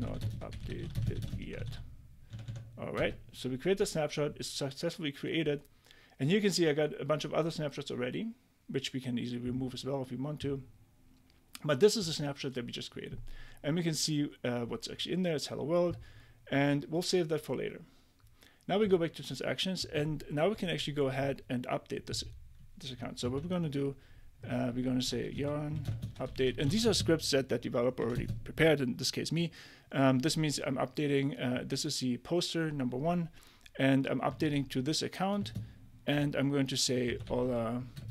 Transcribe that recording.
not updated yet. All right, so we create the snapshot, it's successfully created. And here you can see I got a bunch of other snapshots already, which we can easily remove as well if we want to. But this is a snapshot that we just created. And we can see what's actually in there. It's hello world. And we'll save that for later. Now we go back to transactions, and now we can actually go ahead and update this account. So what we're going to do, we're going to say yarn update. And these are scripts that the developer already prepared, in this case me. This means I'm updating, this is the poster number 1, and I'm updating to this account. And I'm going to say Ola